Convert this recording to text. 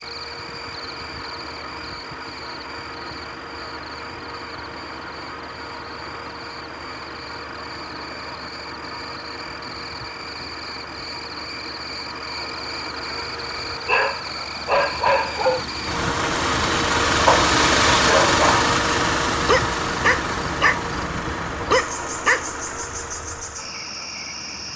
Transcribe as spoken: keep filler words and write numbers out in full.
(no speech)